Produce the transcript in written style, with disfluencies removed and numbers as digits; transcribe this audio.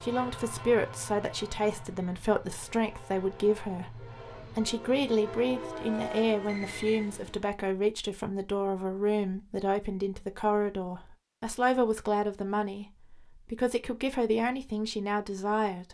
She longed for spirits so that she tasted them and felt the strength they would give her, and she greedily breathed in the air when the fumes of tobacco reached her from the door of a room that opened into the corridor. Maslova was glad of the money, because it could give her the only thing she now desired,